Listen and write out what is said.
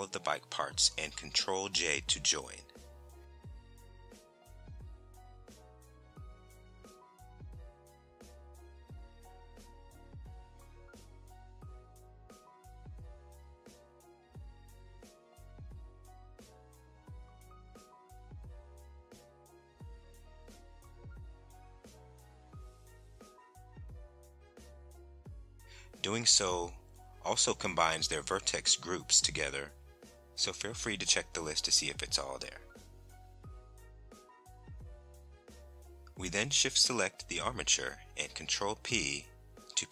of the bike parts and Ctrl-J to join. Doing so also combines their vertex groups together, so feel free to check the list to see if it's all there. We then shift select the armature and Ctrl-P to